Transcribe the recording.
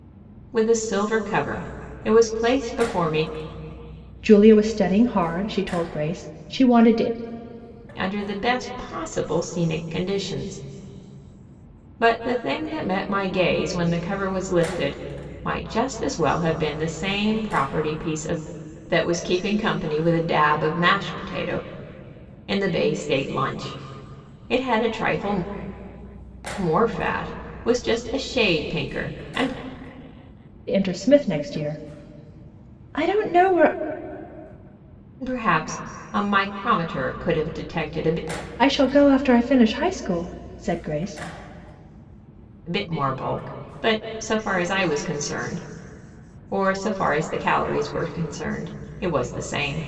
with a silver cover. It was placed before me. Julia was studying hard, she told Grace. She wanted it under the best possible scenic conditions. But the thing that met my gaze when the cover was lifted might just as well have been the same property piece that was keeping company with a dab of mashed potato in the Bay State lunch. It had a trifle more fat, was just a shade pinker, and enter Smith next year. I don't know where. Perhaps a micrometer could have detected a bit. I shall go after I finish high school, said Grace. A bit more bulk, but so far as I was concerned, or so far as the calories were concerned, it was the same.